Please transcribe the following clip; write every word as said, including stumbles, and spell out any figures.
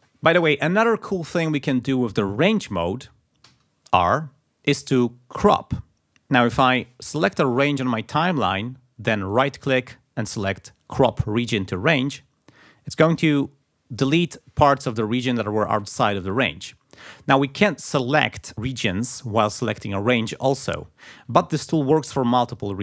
By the way, another cool thing we can do with the range mode, R, is to crop. Now, if I select a range on my timeline, then right-click and select crop region to range, it's going to delete parts of the region that were outside of the range. Now, we can't select regions while selecting a range also, but this tool works for multiple regions.